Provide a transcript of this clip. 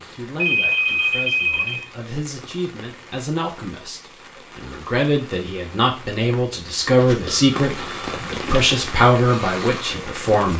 to Langeck in Fresno of his achievement as an alchemist, and regretted that he had not been able to discover the secret of the precious powder by which he performed